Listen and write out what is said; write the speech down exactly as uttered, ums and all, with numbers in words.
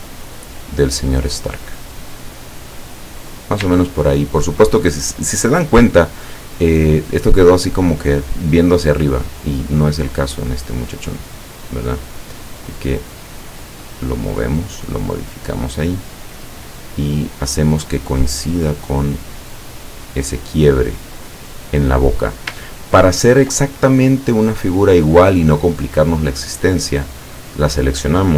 del señor Stark. Más o menos por ahí. Por supuesto que si, si se dan cuenta, eh, esto quedó así como que viendo hacia arriba, y no es el caso en este muchachón, ¿verdad? Así que lo movemos, lo modificamos ahí y hacemos que coincida con ese quiebre en la boca. Para hacer exactamente una figura igual y no complicarnos la existencia, la seleccionamos